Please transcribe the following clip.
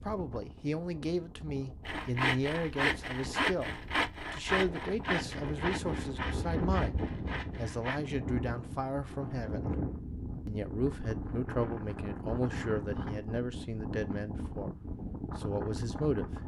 Probably he only gave it to me in the arrogance of his skill, to show the greatness of his resources beside mine, as Elijah drew down fire from heaven. And yet Ruth had no trouble making it almost sure that he had never seen the dead man before. So what was his motive?